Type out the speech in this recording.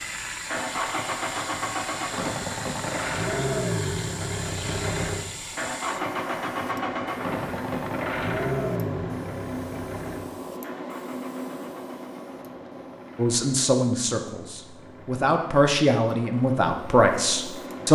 In sewing circles, without partiality and without price.